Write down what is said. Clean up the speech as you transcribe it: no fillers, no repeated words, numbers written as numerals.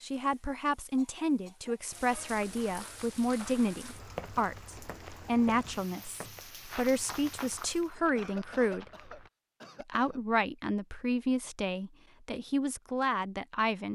She had perhaps intended to express her idea with more dignity, art, and naturalness, but her speech was too hurried and crude. Outright on the previous day that he was glad that Ivan